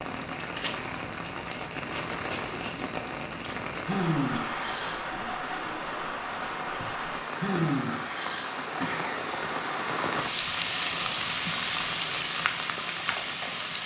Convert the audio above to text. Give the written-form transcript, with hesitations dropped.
(no speech)